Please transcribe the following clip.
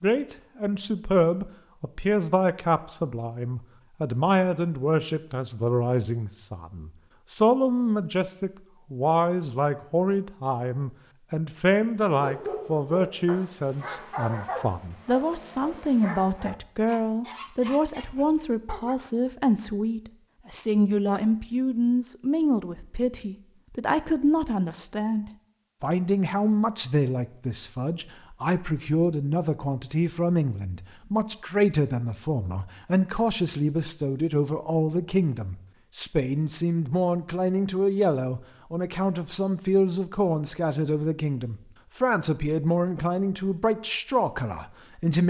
Great and superb appears thy cap sublime, admired and worshipped as the rising sun, solemn, majestic, wise like hoary time, and famed alike for virtue, sense, and fun. There was something about that girl that was at once repulsive and sweet, a singular impudence mingled with pity that I could not understand. Finding how much they liked this fudge, I procured another quantity from England, much greater than the former, and cautiously bestowed it over all the kingdom. Spain seemed more inclining to a yellow, on account of some fields of corn scattered over the kingdom. France appeared more inclining to a bright straw colour, intimating